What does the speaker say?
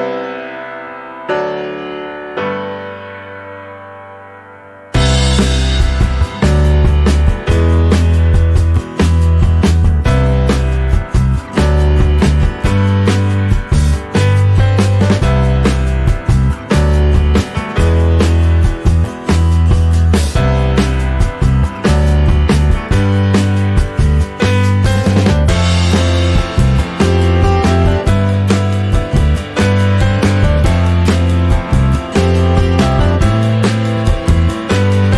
(no speech)